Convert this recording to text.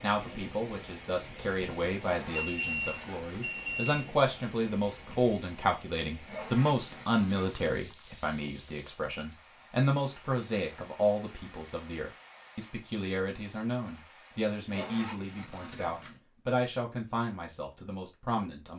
Now the people, which is thus carried away by the illusions of glory, is unquestionably the most cold and calculating, the most unmilitary, if I may use the expression, and the most prosaic of all the peoples of the earth. These peculiarities are known. The others may easily be pointed out, but I shall confine myself to the most prominent